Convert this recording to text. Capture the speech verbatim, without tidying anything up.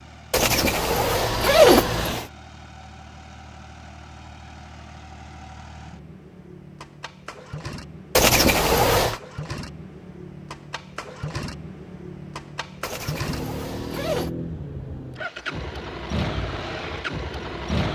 (no speech)